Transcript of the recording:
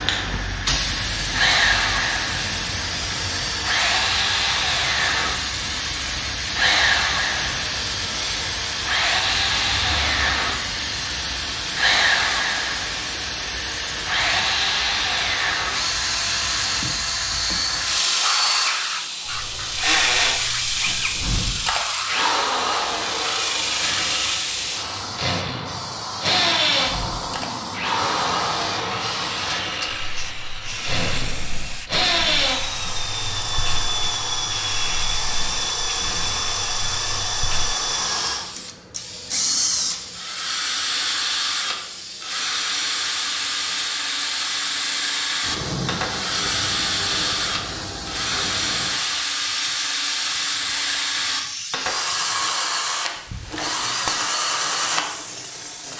(no speech)